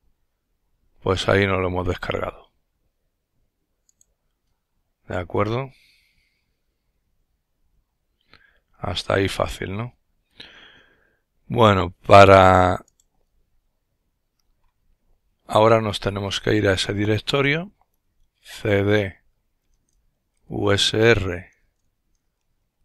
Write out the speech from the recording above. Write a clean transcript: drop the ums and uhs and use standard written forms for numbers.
pues ahí no lo hemos descargado. ¿De acuerdo? Hasta ahí fácil, ¿no? Bueno, ahora nos tenemos que ir a ese directorio, cd usr